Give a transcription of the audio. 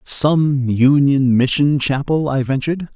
Some Union Mission chapel, I ventured.